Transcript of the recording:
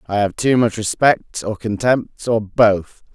I have too much respect or contempt or both.